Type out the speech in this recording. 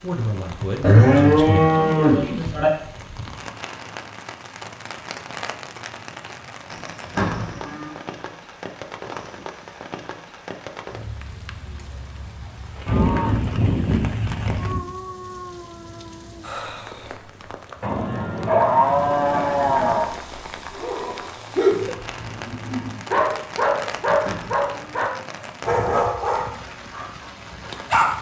What do I want to put?